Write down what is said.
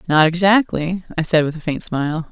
Not exactly, I said with a faint smile.